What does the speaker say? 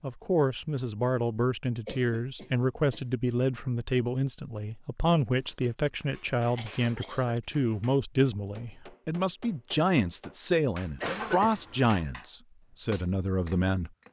Of course Mrs. Bartle burst into tears, and requested to be led from the table instantly, upon which the affectionate child began to cry too, most dismally. "It must be giants that sail in it, frost giants," said another of the men.